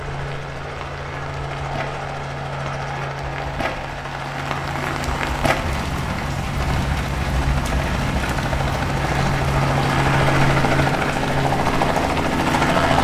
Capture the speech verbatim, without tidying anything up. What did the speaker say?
(no speech)